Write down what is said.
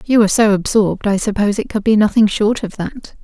You were so absorbed I suppose it could be nothing short of that.